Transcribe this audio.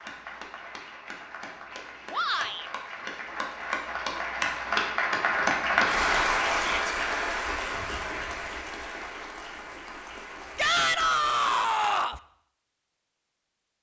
Why? Get off!